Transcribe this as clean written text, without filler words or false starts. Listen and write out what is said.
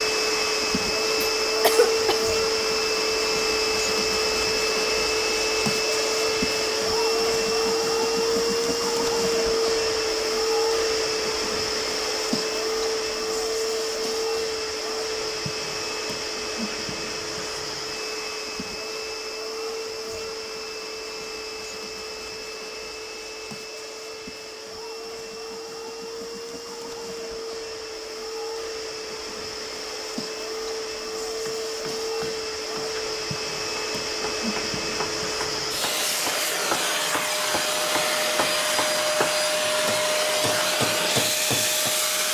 (no speech)